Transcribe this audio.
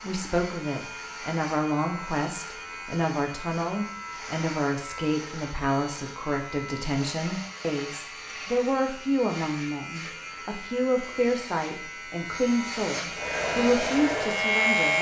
We spoke of it, and of our long quest, and of our tunnel, and of our escape from the palace of corrective detention. There were a few among men, a few of clear sight and clean soul, who refused to surrender